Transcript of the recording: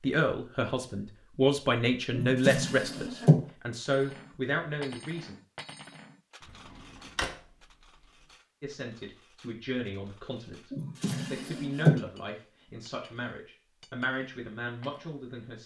The Earl, her husband, was by nature no less restless, and so, without knowing the reason, he assented to a journey on the continent. There could be no love life in such a marriage with a man much older than herself.